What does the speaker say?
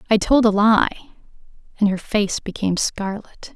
I told a lie, and her face became scarlet.